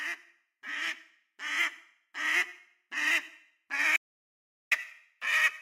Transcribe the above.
(no speech)